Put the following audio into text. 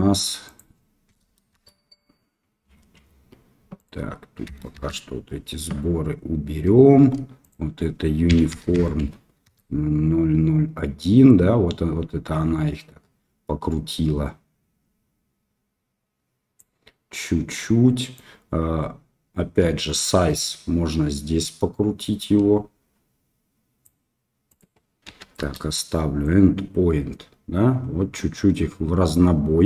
нас... Так, тут пока что вот эти сборы уберем. Вот это Uniform 001, да, вот это она их так покрутила. Чуть-чуть. Опять же, size можно здесь покрутить его. Так, оставлю endpoint, да, вот чуть-чуть их в разнобой.